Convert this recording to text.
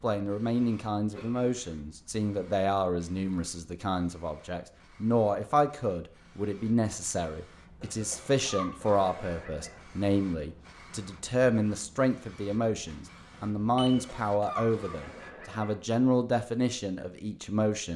explain the remaining kinds of emotions, seeing that they are as numerous as the kinds of objects, nor, if I could, would it be necessary. It is sufficient for our purpose, namely, to determine the strength of the emotions and the mind's power over them, to have a general definition of each emotion,